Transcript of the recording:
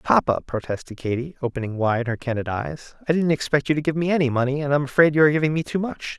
"Papa," protested Katie, opening wide her candid eyes, "I didn't expect you to give me any money, and I'm afraid you are giving me too much.